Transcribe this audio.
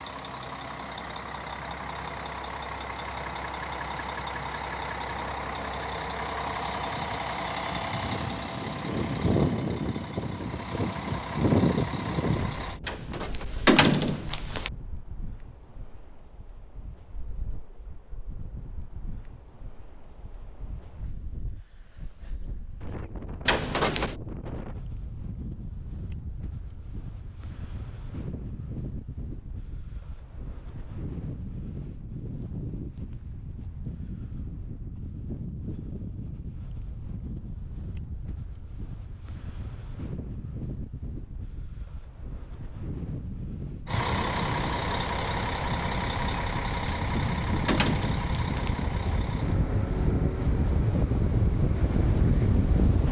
(no speech)